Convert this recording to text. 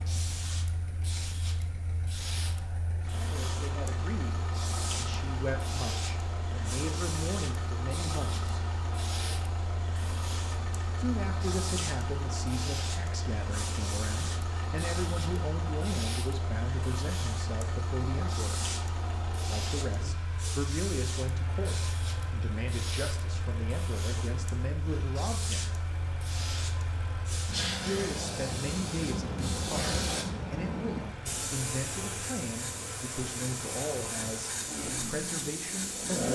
They had agreed, and she wept much, and made her mourning for many months. Soon after this had happened, the season of tax gathering came around, and everyone who owned land was bound to present himself before the emperor. Like the rest, Virgilius went to court and demanded justice from the emperor against the men who had robbed him. Virgilius spent many days in these talks, and at length invented a plan which was known to all as preservation of